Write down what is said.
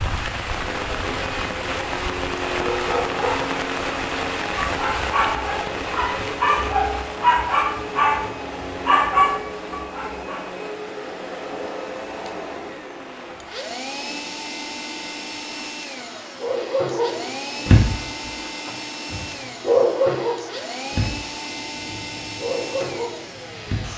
(no speech)